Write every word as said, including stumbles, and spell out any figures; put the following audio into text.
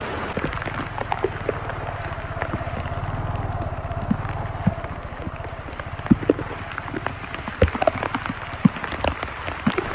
(no speech)